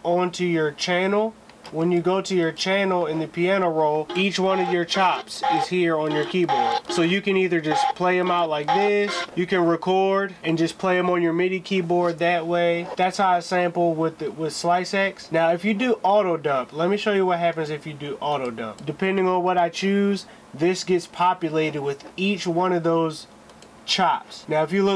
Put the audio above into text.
onto your channel. When you go to your channel in the piano roll, each one of your chops is here on your keyboard. So you can either just play them out like this, you can record and just play them on your MIDI keyboard that way. That's how I sample with SliceX. Now if you do auto dump, let me show you what happens if you do auto dump. Depending on what I choose, this gets populated with each one of those chops. Now if you look